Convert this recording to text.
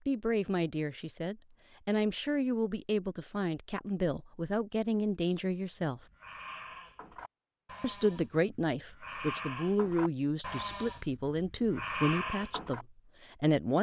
"Be brave, my dear," she said, "and I'm sure you will be able to find Cap'n Bill without getting in danger yourself." There stood the great knife which the Boolooroo used to split people in two when he patched them, and at one